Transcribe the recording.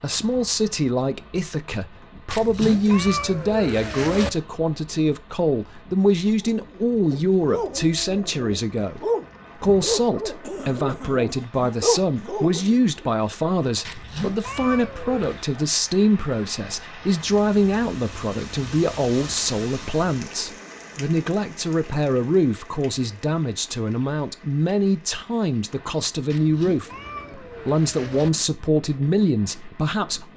A small city like Ithaca probably uses today a greater quantity of coal than was used in all Europe 2 centuries ago. Coal salt, evaporated by the sun, was used by our fathers, but the finer product of the steam process is driving out the product of the old solar plants. The neglect to repair a roof causes damage to an amount many times the cost of a new roof. Lands that once supported millions, perhaps